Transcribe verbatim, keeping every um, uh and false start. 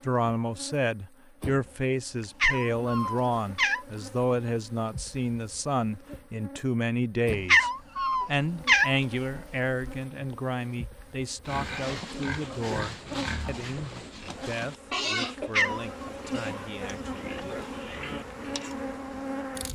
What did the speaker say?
Geronimo said, "Your face is pale and drawn, as though it has not seen the sun in too many days." And, angular, arrogant, and grimy, they stalked out through the door, heading death for a length of time he actually lived.